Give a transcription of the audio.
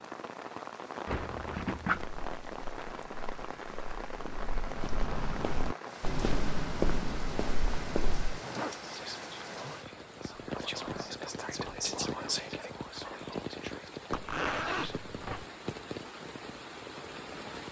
(no speech)